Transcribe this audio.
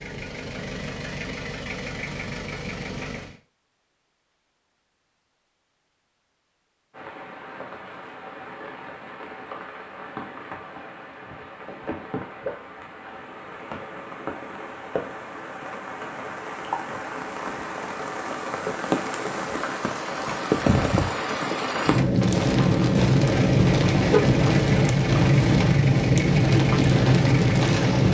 (no speech)